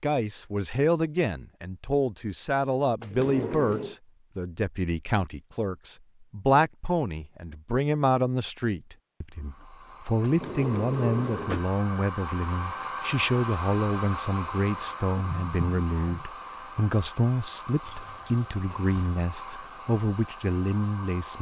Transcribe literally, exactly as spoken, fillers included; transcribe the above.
Geis was hailed again and told to saddle up Billy Burt's, the deputy county clerk's, black pony and bring him out on the street. For lifting one end of the long web of linen, she showed a hollow when some great stone had been removed, and Gaston slipped into the green nest over which the linen lay